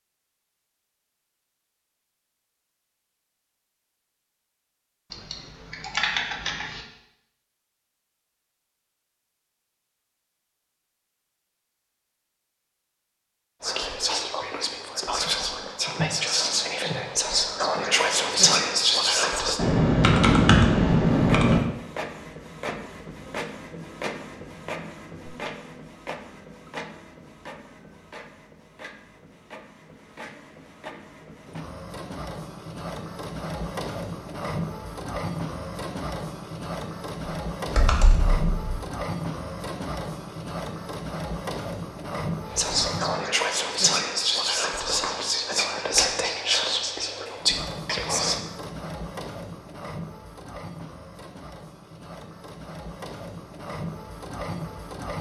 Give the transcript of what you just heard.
(no speech)